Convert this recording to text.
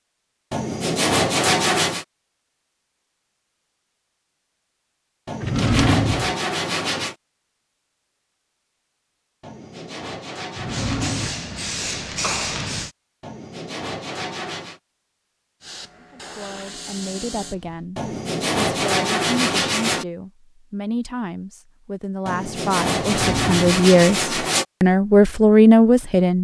And made it up again, as musicians do, many times within the last 500 or 600 years, where Florina was hidden.